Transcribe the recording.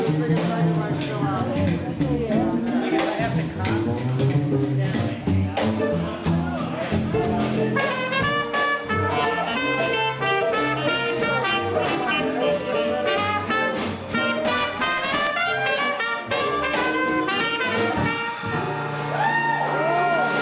(no speech)